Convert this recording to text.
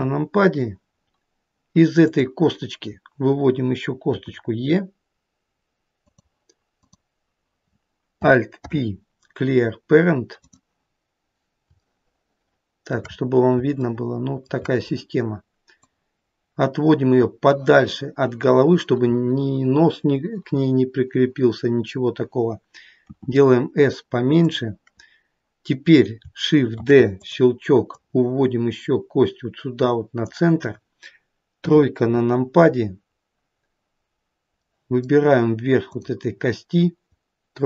на нампаде из этой косточки выводим еще косточку E. Alt-P Clear Parent. Так, чтобы вам видно было, ну, такая система. Отводим ее подальше от головы, чтобы ни нос к ней не прикрепился, ничего такого. Делаем S поменьше. Теперь Shift-D, щелчок, уводим еще кость вот сюда, вот на центр. Тройка на нампаде. Выбираем вверх вот этой кости.